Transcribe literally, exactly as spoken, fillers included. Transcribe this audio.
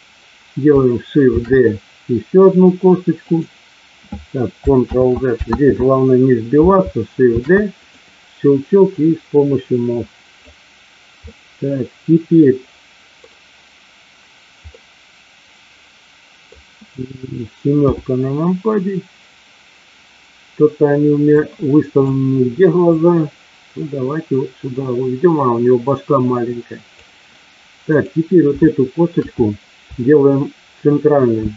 Делаем Shift-D, еще одну косточку. Так, контрол-Z. Здесь главное не сбиваться. Shift-D, щелчок и с помощью мов. Так, теперь семерка на лампаде. Что-то они у меня выставлены, где глаза. Ну, давайте вот сюда уведем. А, у него башка маленькая. Так, теперь вот эту косточку делаем центральной.